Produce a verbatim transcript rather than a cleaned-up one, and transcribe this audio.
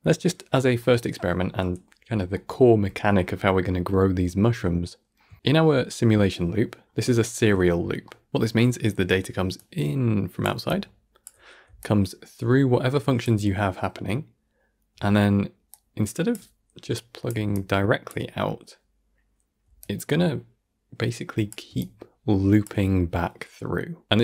Let's just, as a first experiment and kind of the core mechanic of how we're going to grow these mushrooms. In our simulation loop, this is a serial loop. What this means is the data comes in from outside, comes through whatever functions you have happening, and then instead of just plugging directly out, it's going to basically keep looping back through. And